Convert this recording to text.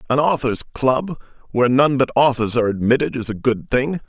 An author's club, where none but authors are admitted, is a good thing.